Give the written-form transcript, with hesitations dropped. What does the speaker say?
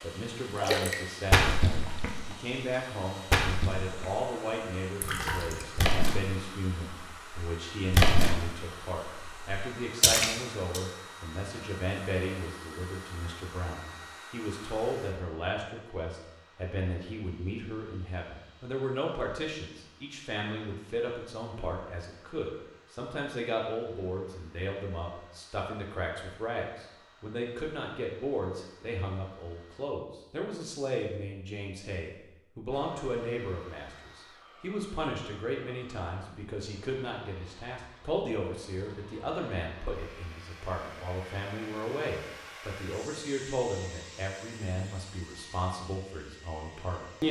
But Mr. Brown was dissatisfied. He came back home and invited all the white neighbors and slaves to Aunt Betty's funeral, in which he and his family took part. After the excitement was over, the message of Aunt Betty was delivered to Mr. Brown. He was told that her last request had been that he would meet her in heaven. When there were no partitions, each family would fit up its own part as it could. Sometimes they got old boards and nailed them up, stuffing the cracks with rags. When they could not get boards, they hung up old clothes. There was a slave named James Hay, who belonged to a neighbor of master's. He was punished a great many times because he could not get his task. Told the overseer that the other man put it in his apartment while the family were away. But the overseer told him that every man must be responsible for his own apartment.